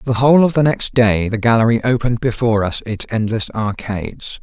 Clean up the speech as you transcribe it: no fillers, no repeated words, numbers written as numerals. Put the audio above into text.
The whole of the next day the gallery opened before us its endless arcades.